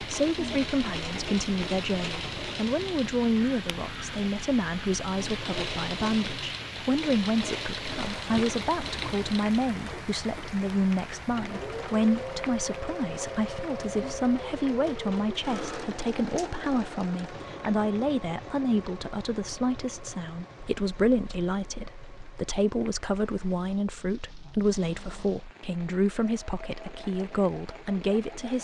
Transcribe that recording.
So the three companions continued their journey, and when they were drawing near the rocks, they met a man whose eyes were covered by a bandage. Wondering whence it could come, I was about to call to my maid, who slept in the room next mine, when, to my surprise, I felt as if some heavy weight on my chest had taken all power from me, and I lay there unable to utter the slightest sound. It was brilliantly lighted. The table was covered with wine and fruit, and was laid for 4. King drew from his pocket a key of gold, and gave it to his